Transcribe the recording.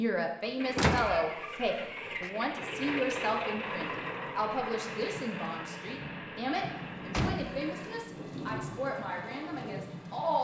You're a famous fellow. Hey, want to see yourself in print? I'll publish this in Bond Street. Damn it, enjoying a famousness? I sport my random against all